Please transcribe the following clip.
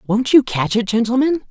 Won't you catch it, gentlemen?